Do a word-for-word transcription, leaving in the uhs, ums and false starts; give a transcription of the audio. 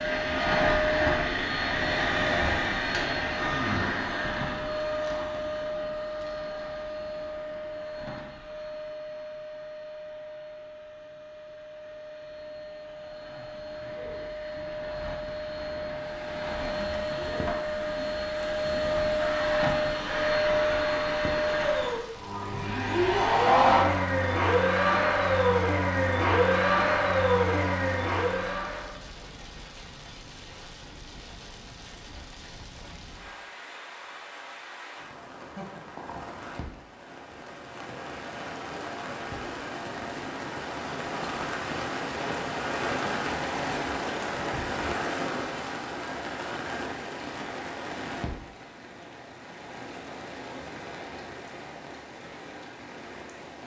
(no speech)